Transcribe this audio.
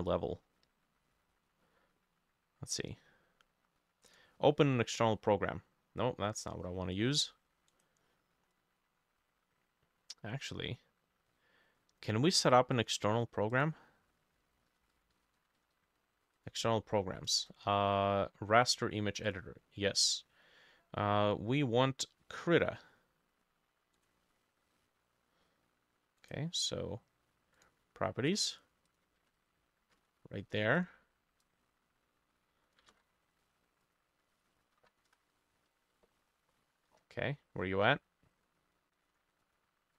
level. Let's see. Open an external program. No, that's not what I want to use. Actually, can we set up an external program? External programs. Raster image editor. Yes. We want Krita. Okay, so properties. Right there. Okay, where are you at?